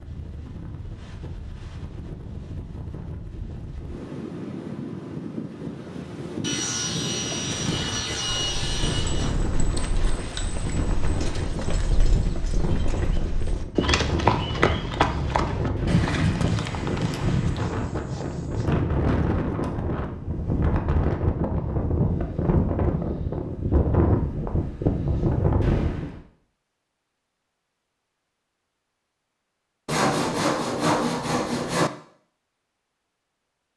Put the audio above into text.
(no speech)